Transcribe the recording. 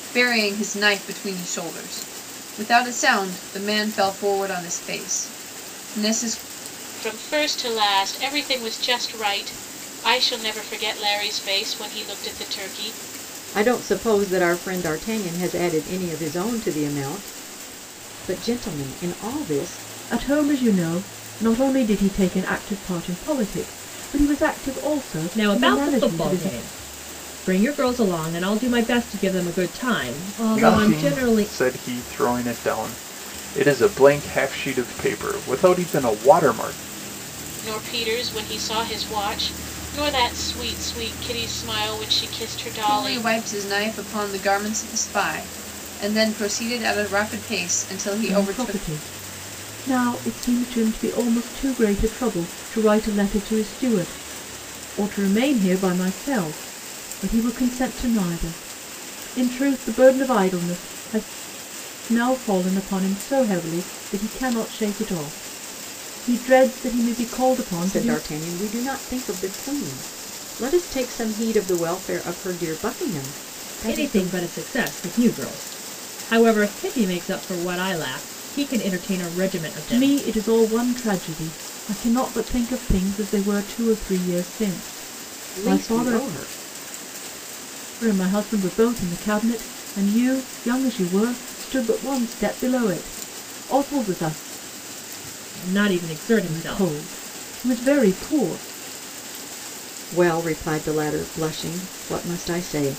burying his knife between his shoulders. Without a sound, the man fell forward on his face. From first to last, everything was just right. I shall never forget Larry's face when he looked at the turkey. I don't suppose that our friend D'Artagnan has added any of his own to the amount. But, gentlemen, in all this... At home, as you know, not only did he take an active part in politics, but he was active also now in the management of his game. Bring your girls along, and I'll do my best to give them a good time, although I'm generally... said he, throwing it down. It is a blank half-sheet of paper, without even a watermark. Nor Peter's when he saw his watch, nor that sweet, sweet Kitty's smile when she kissed her dolly. He wiped his knife upon the garments of the spy, and then proceeded at a rapid pace until he overtook... Property. Now, it seems to him to be almost too great a trouble to write a letter to his steward, or to remain here by myself. But he will consent to neither. In truth, the burden of idleness has now fallen upon him so heavily that he cannot shake it off. He dreads that he may be called upon to... Said D'Artagnan, we do not think of the Queen. Let us take some heed of the welfare of her dear Buckingham. Anything but a success with you girls. However, if Pippy makes up for what I lack, he can entertain a regiment of them. To me, it is all one tragedy. I cannot but think of things as they were 2 or 3 years since. My father... and my husband were both in the cabinet, and you, young as you were, stood but 1 step below it. Oswald was not even exerting himself. Cold. He was very poor. Well, replied the latter, blushing, what must I say?